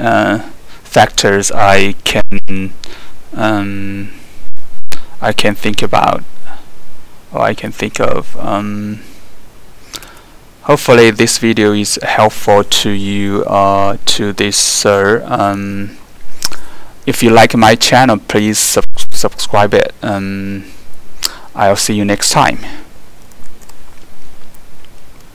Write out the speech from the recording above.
factors I can think about, or I can think of. Hopefully this video is helpful to you, to this sir. If you like my channel, please subscribe it. I'll see you next time.